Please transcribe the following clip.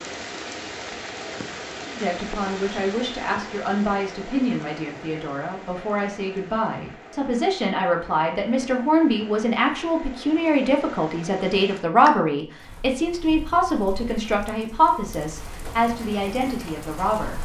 Upon which I wish to ask your unbiased opinion, my dear Theodora, before I say goodbye. Supposition, I replied, that Mr. Hornby was in actual pecuniary difficulties at the date of the robbery, it seems to me possible to construct a hypothesis as to the identity of the robber.